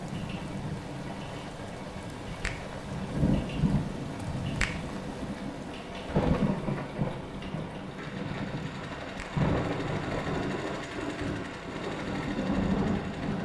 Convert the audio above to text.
(no speech)